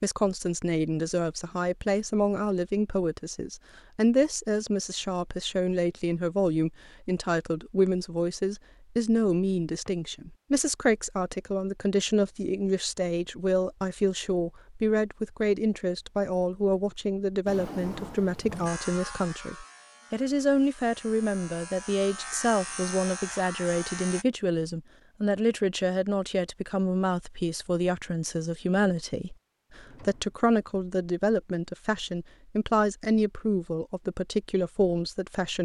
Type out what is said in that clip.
Miss Constance Naden deserves a high place among our living poetesses, and this, as Mrs. Sharp has shown lately in her volume entitled Women's Voices, is no mean distinction. Mrs. Craik's article on the condition of the English stage will, I feel sure, be read with great interest by all who are watching the development of dramatic art in this country. Yet it is only fair to remember that the age itself was one of exaggerated individualism, and that literature had not yet become a mouthpiece for the utterances of humanity. That to chronicle the development of fashion implies any approval of the particular forms that fashion